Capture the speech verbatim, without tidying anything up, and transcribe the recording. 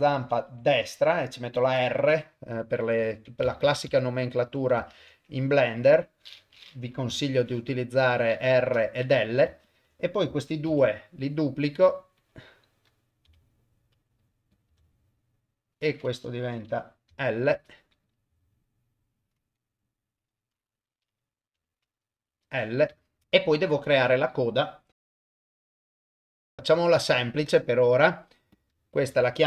zampa destra e ci metto la R eh, per, le, per la classica nomenclatura in Blender. Vi consiglio di utilizzare R ed L, e poi questi due li duplico e questo diventa L, L, e poi devo creare la coda. Facciamola semplice per ora, questa la chiamo